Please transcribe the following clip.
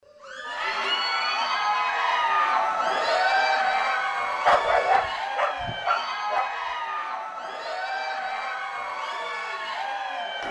(no speech)